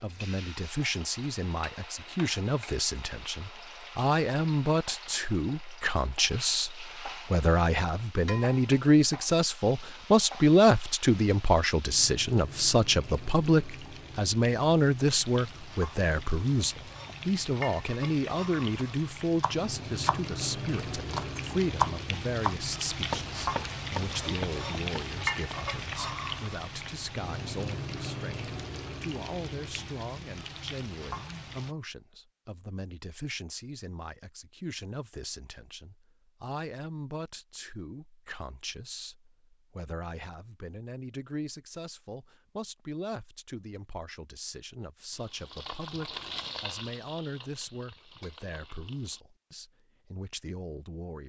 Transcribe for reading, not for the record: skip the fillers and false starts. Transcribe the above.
of the many deficiencies in my execution of this intention, I am but too conscious. Whether I have been in any degree successful must be left to the impartial decision of such of the public as may honor this work with their perusal. Least of all can any other meter do full justice to the spirit and freedom of the various speeches in which the old warriors give utterance, without disguise or restraint, to all their strong and genuine emotions. Of the many deficiencies in my execution of this intention, I am but too conscious. Whether I have been in any degree successful must be left to the impartial decision of such of the public as may honor this work with their perusal, in which the old warrior